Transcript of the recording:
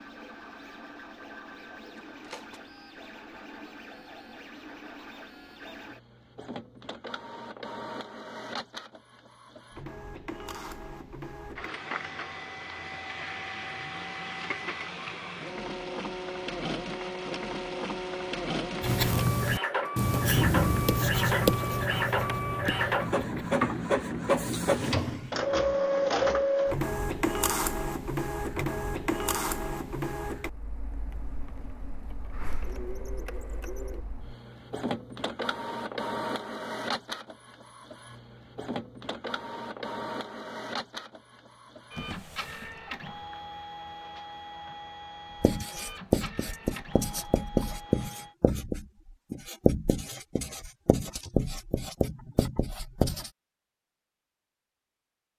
(no speech)